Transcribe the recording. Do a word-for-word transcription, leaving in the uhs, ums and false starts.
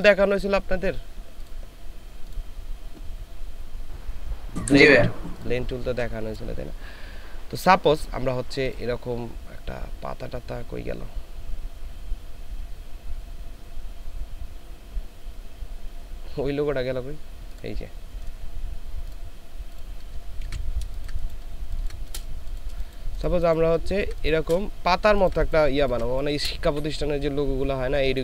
দেখানো হয়েছিল আপনাদের প্লেন টুল তো দেখানো হয়েছিল তাই না তো সাপোজ আমরা হচ্ছে এরকম একটা পাতা টাতা কই গেল ওই লোগোটা গেল কই এই যে সাপোজ আমরা হচ্ছে এরকম পাতার মতো একটা ইয়া বানাবো মানে শিক্ষা প্রতিষ্ঠানের যে লোগোগুলো হয় না এই